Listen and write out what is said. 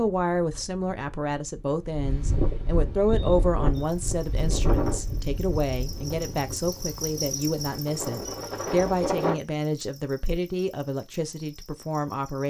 a wire with similar apparatus at both ends and would throw it over on one set of instruments, take it away, and get it back so quickly that you would not miss it, thereby taking advantage of the rapidity of electricity to perform operations.